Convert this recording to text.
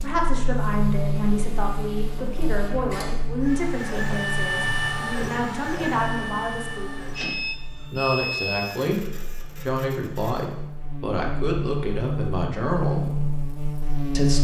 Perhaps I should have ironed it, Wendy said thoughtfully. But Peter, boy, what's the difference between appearances? You are now jumping it out in the wildest glee. Not exactly, Johnny replied, but I could look it up in my journal.